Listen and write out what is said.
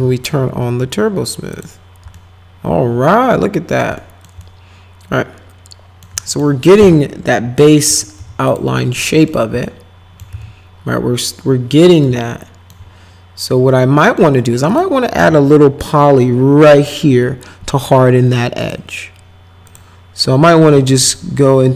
we turn on the Turbo Smooth. All right, look at that. All right, so we're getting that base outline shape of it. All right, we're getting that. So what I might want to do is I might want to add a little poly right here to harden that edge. So I might want to just go into